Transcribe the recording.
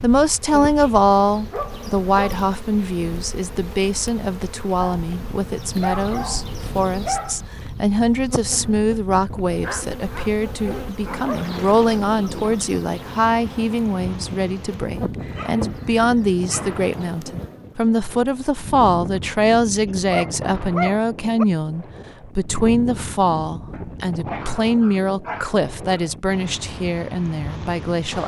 The most telling of all the wide Hoffman views is the basin of the Tuolumne, with its meadows, forests, and hundreds of smooth rock waves that appeared to be coming, rolling on towards you like high, heaving waves ready to break. And beyond these, the great mountain. From the foot of the fall, the trail zigzags up a narrow canyon between the fall and a plain mural cliff that is burnished here and there by glacial